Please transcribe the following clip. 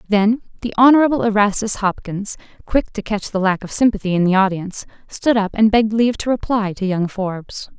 Then, the Honorable Erastus Hopkins, quick to catch the lack of sympathy in the audience, stood up and begged leave to reply to young Forbes.